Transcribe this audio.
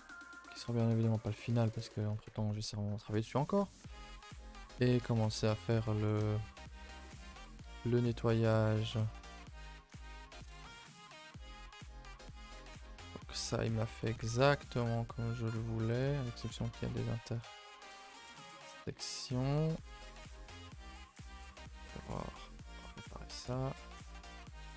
qui sera bien évidemment pas le final parce que entre temps j'ai sûrement travaillé dessus encore. Et commencer à faire le nettoyage. Donc ça il m'a fait exactement comme je le voulais, à l'exception qu'il y a des intersections. On va réparer ça.